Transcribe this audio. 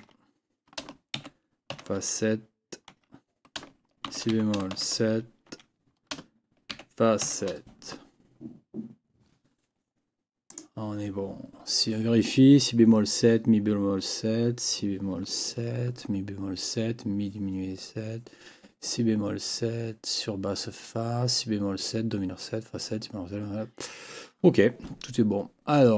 Fa 7, si bémol 7, Fa 7. On est bon. Si on vérifie, si bémol 7, mi bémol 7, si bémol 7, mi bémol 7, mi diminué 7, si bémol 7 sur basse Fa, si bémol 7, do mineur 7, Fa 7, si bémol 7. Ok, tout est bon. Alors.